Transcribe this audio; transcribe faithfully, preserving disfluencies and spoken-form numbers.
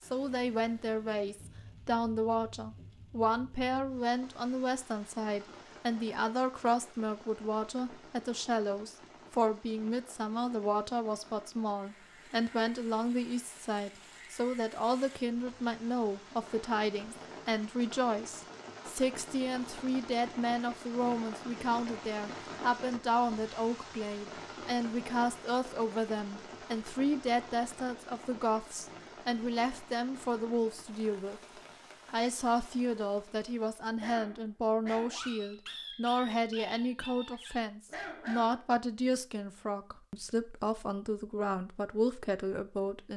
So they went their ways, down the water. One pair went on the western side, and the other crossed Mirkwood Water at the shallows, for being midsummer the water was but small, and went along the east side, so that all the kindred might know of the tidings, and rejoice. Sixty and three dead men of the Romans we counted there, up and down that oak glade, and we cast earth over them, and three dead dastards of the Goths, and we left them for the wolves to deal with. I saw Theodulf that he was unhelmed and bore no shield, nor had he any coat of fence, naught but a deerskin frock, slipped off onto the ground, but Wolfcattle abode in.